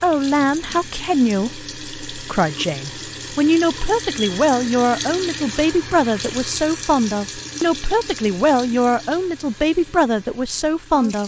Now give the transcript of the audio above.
"Oh, Lamb, how can you?" cried Jane, "when you know perfectly well you're our own little baby brother that we're so fond of.